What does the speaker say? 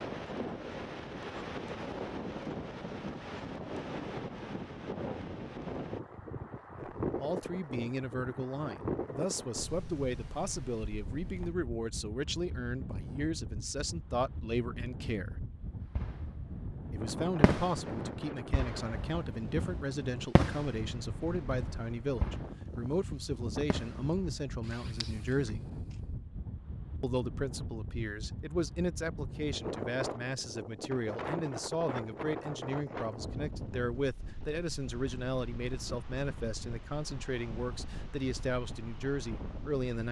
all three being in a vertical line. Thus was swept away the possibility of reaping the rewards so richly earned by years of incessant thought, labor, and care. It was found impossible to keep mechanics on account of indifferent residential accommodations afforded by the tiny village, remote from civilization among the central mountains of New Jersey. Although the principle appears, it was in its application to vast masses of material and in the solving of great engineering problems connected therewith that Edison's originality made itself manifest in the concentrating works that he established in New Jersey early in the